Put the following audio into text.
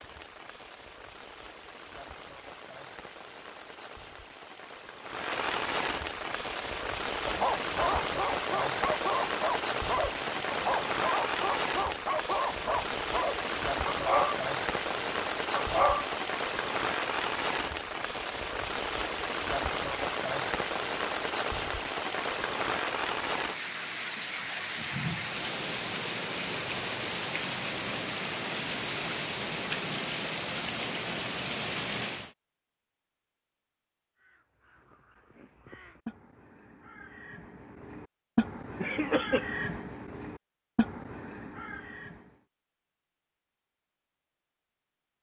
(no speech)